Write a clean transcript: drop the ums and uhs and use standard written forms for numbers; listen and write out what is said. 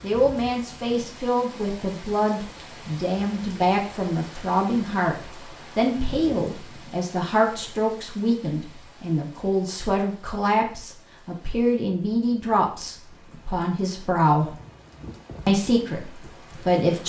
The old man's face filled with the blood dammed back from the throbbing heart, then paled as the heart strokes weakened and the cold sweat of collapse appeared in beady drops upon his brow. My secret, but if